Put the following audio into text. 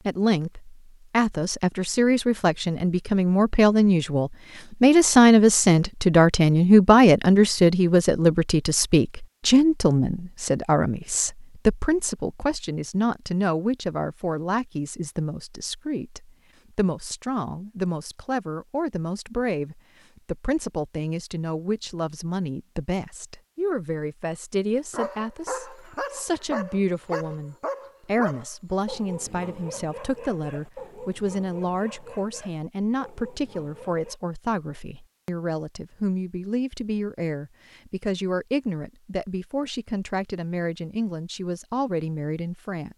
At length, Athos, after serious reflection and becoming more pale than usual, made a sign of assent to D'Artagnan, who by it understood he was at liberty to speak. "Gentlemen," said Aramis, "the principal question is not to know which of our 4 lackeys is the most discreet, the most strong, the most clever, or the most brave. The principal thing is to know which loves money the best." "You are very fastidious," said Athos. "Such a beautiful woman." Aramis, blushing in spite of himself, took the letter, which was in a large, coarse hand, and not particular for its orthography. "Your relative, whom you believe to be your heir, because you are ignorant that before she contracted a marriage in England she was already married in France.